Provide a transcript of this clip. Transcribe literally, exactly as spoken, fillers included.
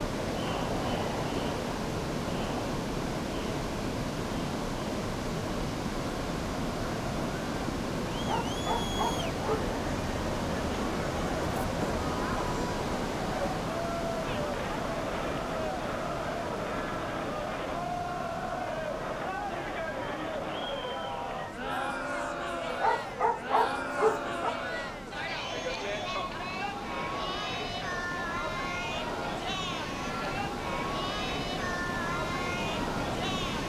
(no speech)